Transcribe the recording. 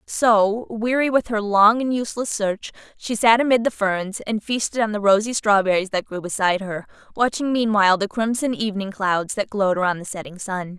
So, weary with her long and useless search, she sat amid the ferns and feasted on the rosy strawberries that grew beside her, watching meanwhile the crimson evening clouds that glowed around the setting sun.